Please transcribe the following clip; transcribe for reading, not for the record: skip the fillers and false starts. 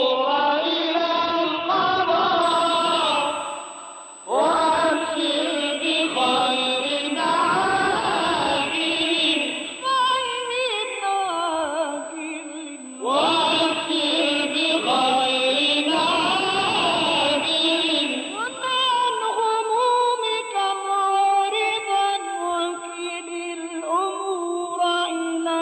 (no speech)